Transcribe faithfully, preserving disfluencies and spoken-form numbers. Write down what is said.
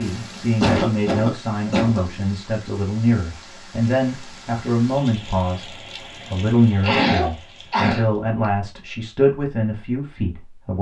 seeing that he made no sign or motion, stepped a little nearer, and then, after a moment's pause, a little nearer still, until at last she stood within a few feet